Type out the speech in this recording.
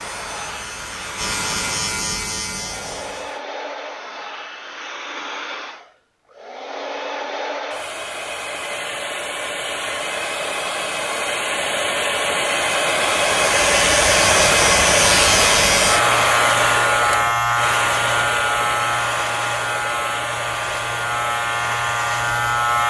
(no speech)